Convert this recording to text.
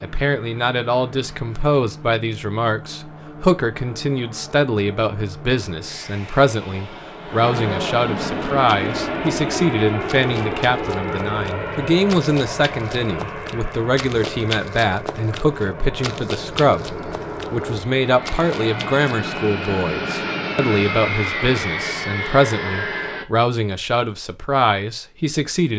Apparently not at all discomposed by these remarks, Hooker continued steadily about his business, and presently, rousing a shout of surprise, he succeeded in fanning the captain of the nine. The game was in the second inning, with the regular team at bat and Hooker pitching for the scrub, which was made up partly of grammar school boys. Steadily about his business, and presently, rousing a shout of surprise, he succeeded